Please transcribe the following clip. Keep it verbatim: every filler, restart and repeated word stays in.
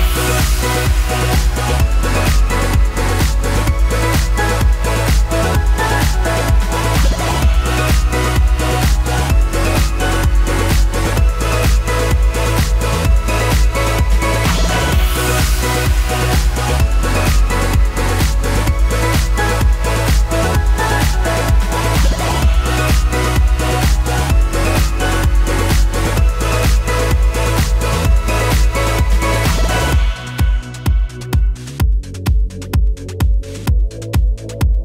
(no speech)